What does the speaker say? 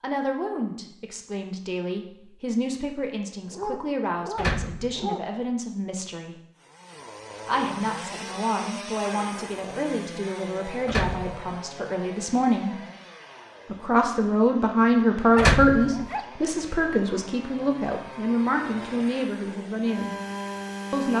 "Another wound!" exclaimed Daly, his newspaper instincts quickly aroused by this addition of evidence of mystery. I had not set an alarm, though I wanted to get up early to do the little repair job I had promised for early this morning. Across the road, behind her parlor curtains, Mrs. Perkins was keeping lookout and remarking to a neighbor who had run in, "Those